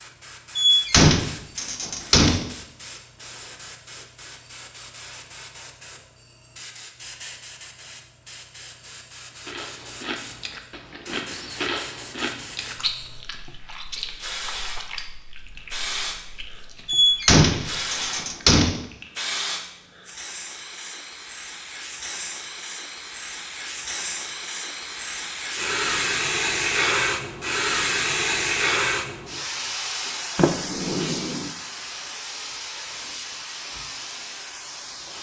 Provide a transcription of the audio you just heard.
(no speech)